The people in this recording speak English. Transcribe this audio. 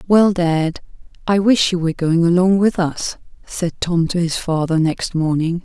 "Well, Dad, I wish you were going along with us," said Tom to his father next morning.